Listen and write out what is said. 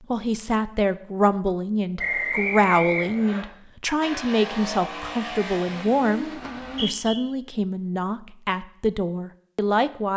while he sat there grumbling and growling and trying to make himself comfortable and warm, there suddenly came a knock at the door. Likewise